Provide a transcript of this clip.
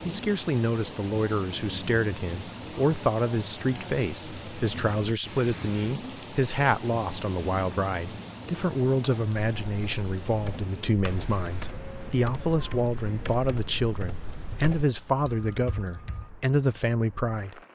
He scarcely noticed the loiterers who stared at him, or thought of his streaked face, his trousers split at the knee, his hat lost on the wild ride. Different worlds of imagination revolved in the two men's minds. Theophilus Waldron thought of the children, and of his father the governor, and of the family pride.